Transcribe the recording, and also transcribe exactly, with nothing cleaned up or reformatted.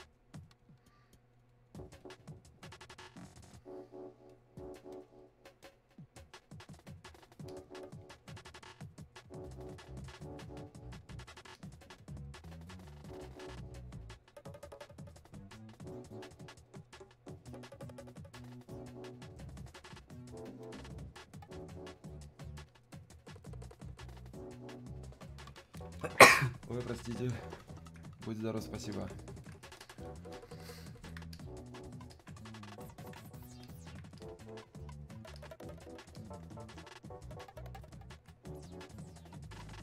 Ой, простите. Будь здоров, спасибо.